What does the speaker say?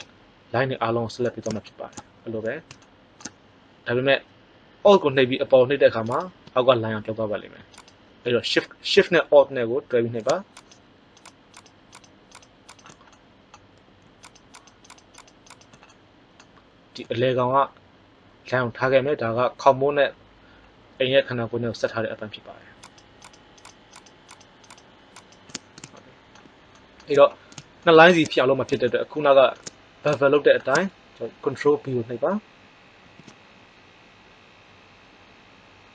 line နဲ့အားလုံး select ပြီးတော့မှဖြစ်ပါတယ်အဲ့လိုပဲဒါပေမဲ့ alt ကိုနှိပ်ပြီးအပေါ်နှိပ်တဲ့အခါမှာအောက်က line အောင်ပြောက်သွားပါလိမ့်မယ်အဲ့တော့ shift နဲ့ alt နဲ့ကိုတွဲပြီးနှိပ်ပါဒီအလဲကောင်က line အောင်ထားခဲ့မယ်ဒါကခေါင်းမိုးနဲ့အိမ်ရဲ့ခန္ဓာကိုယ်နဲ့ဆက်ထားတဲ့အပိုင်းဖြစ်ပါတယ်အဲ့တော့နှစ် line စီဖြစ်အောင်လုပ်မှဖြစ်တဲ့အတွက်အခုနောက်က bevel လုပ်တဲ့အတိုင်း control B ကိုနှိပ်ပါ